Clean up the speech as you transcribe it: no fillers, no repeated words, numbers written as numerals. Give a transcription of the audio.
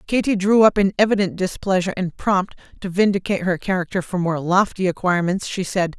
Katie drew up in evident displeasure and prompt to vindicate her character for more lofty acquirements, she said,